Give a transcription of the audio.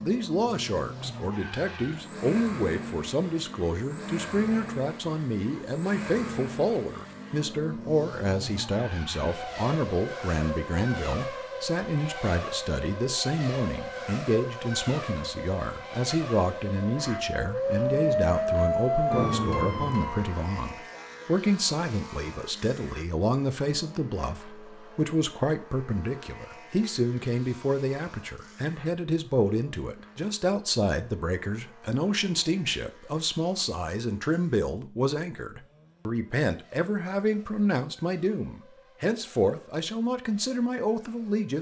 These law sharks, or detectives, only wait for some disclosure to spring their traps on me and my faithful follower. Mr., or as he styled himself, Honorable Granby Granville, sat in his private study this same morning, engaged in smoking a cigar, as he rocked in an easy chair and gazed out through an open glass door upon the pretty lawn. Working silently but steadily along the face of the bluff, which was quite perpendicular, he soon came before the aperture and headed his boat into it. Just outside the breakers, an ocean steamship of small size and trim build was anchored. I repent ever having pronounced my doom. Henceforth I shall not consider my oath of allegiance